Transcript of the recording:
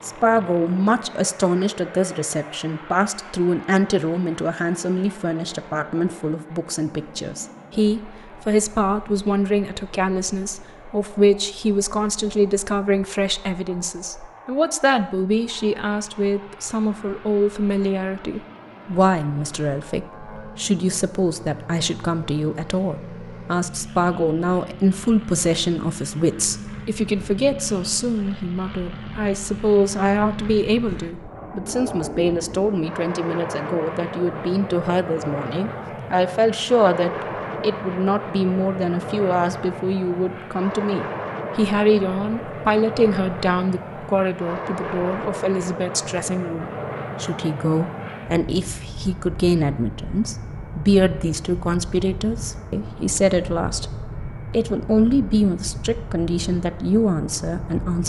Spargo, much astonished at this reception, passed through an anteroom into a handsomely furnished apartment full of books and pictures. He, for his part, was wondering at her carelessness, of which he was constantly discovering fresh evidences. "What's that, booby?" she asked with some of her old familiarity. "Why, Mr. Elphick, should you suppose that I should come to you at all?" asked Spargo, now in full possession of his wits. "If you can forget so soon," he muttered, "I suppose I ought to be able to. But since Miss Bayliss told me 20 minutes ago that you had been to her this morning, I felt sure that it would not be more than a few hours before you would come to me." He hurried on, piloting her down the corridor to the door of Elizabeth's dressing room. Should he go, and if he could gain admittance, beard these two conspirators? He said at last, "It will only be on the strict condition that you answer